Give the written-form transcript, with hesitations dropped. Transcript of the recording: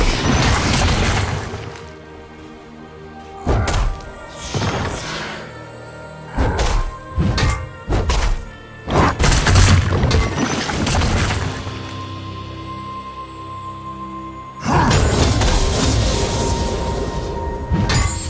(no speech)